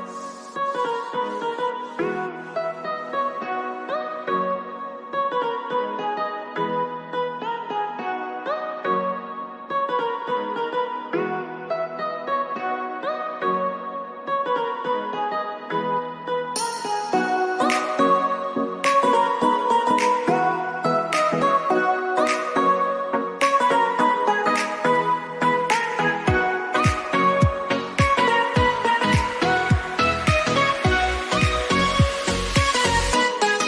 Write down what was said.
(no speech)